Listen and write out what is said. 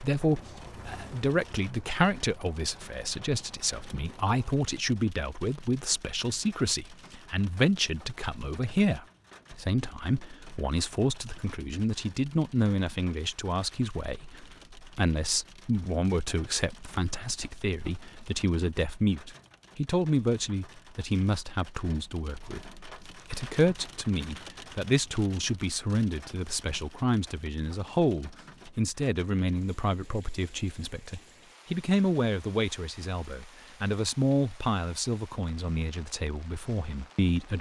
Therefore, directly, the character of this affair suggested itself to me. I thought it should be dealt with special secrecy, and ventured to come over here. At the same time, one is forced to the conclusion that he did not know enough English to ask his way, unless one were to accept the fantastic theory that he was a deaf mute. He told me virtually that he must have tools to work with. It occurred to me that this tool should be surrendered to the Special Crimes Division as a whole, instead of remaining the private property of Chief Inspector. He became aware of the waiter at his elbow, and of a small pile of silver coins on the edge of the table before him. Indeed,